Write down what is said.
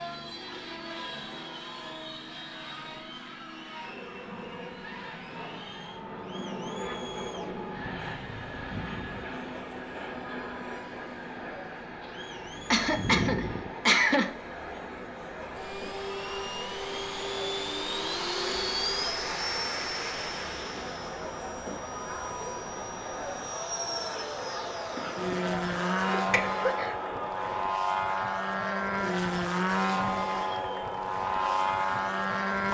(no speech)